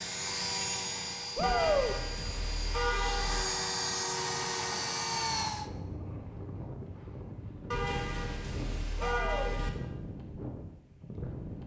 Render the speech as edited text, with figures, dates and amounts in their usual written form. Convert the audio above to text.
Woo!